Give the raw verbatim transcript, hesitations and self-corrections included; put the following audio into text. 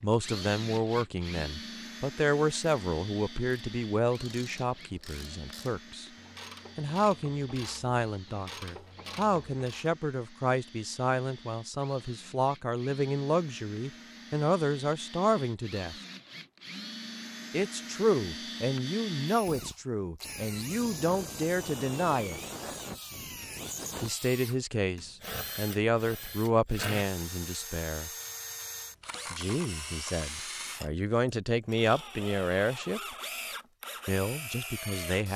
Most of them were working men, but there were several who appeared to be well-to-do shopkeepers and clerks. "And how can you be silent, Doctor? How can the shepherd of Christ be silent while some of his flock are living in luxury and others are starving to death?" "It's true, and you know it's true, and you don't dare to deny it." He stated his case, and the other threw up his hands in despair. "Gee," he said, "are you going to take me up in your airship?" Still, just because they